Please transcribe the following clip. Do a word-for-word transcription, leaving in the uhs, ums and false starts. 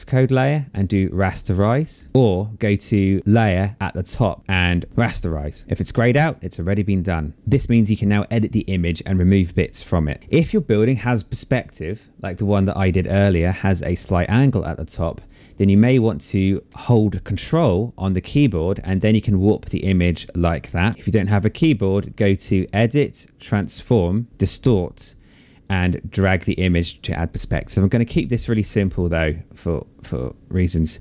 code layer and do rasterize, or go to layer at the top and rasterize. If it's grayed out, it's already been done. This means you can now edit the image and remove bits from it. If your building has perspective, like the one that I did earlier has a slight angle at the top, then you may want to hold control on the keyboard and then you can warp the image like that. If you don't have a keyboard, go to edit, transform, distort, and drag the image to add perspective. I'm going to keep this really simple though for, for reasons.